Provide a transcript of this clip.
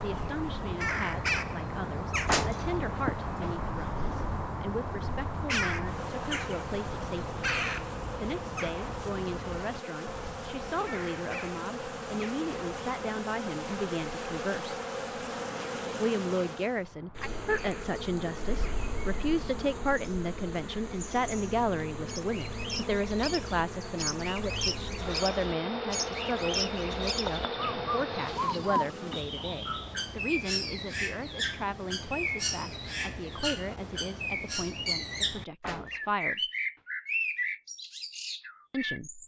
The astonished man had, like others, a tender heart beneath the roughness, and with respectful manner took her to a place of safety. The next day, going into a restaurant, she saw the leader of the mob, and immediately sat down by him and began to converse. William Lloyd Garrison, hurt at such injustice, refused to take part in the convention and sat in the gallery with the women. But there is another class of phenomena with which the weatherman has to struggle when he is making up a forecast of the weather from day to day. The reason is that the Earth is traveling twice as fast at the equator as it is at the point whence the projectile is fired.